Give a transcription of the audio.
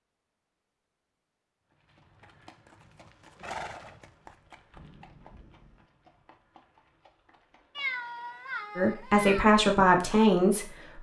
As a passerby obtains,